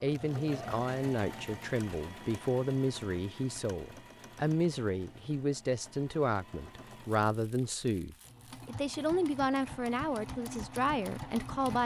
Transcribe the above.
Even his iron nature trembled before the misery he saw, a misery he was destined to augment rather than soothe. If they should only be gone out for an hour till it is drier, and call by